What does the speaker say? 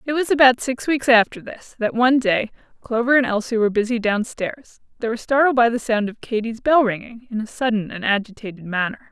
It was about 6 weeks after this that one day, Clover and Elsie were busy downstairs. They were startled by the sound of Katie's bell ringing in a sudden and agitated manner.